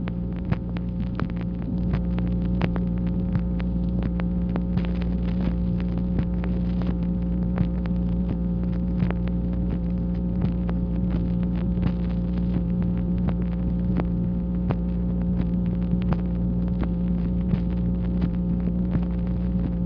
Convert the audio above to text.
(no speech)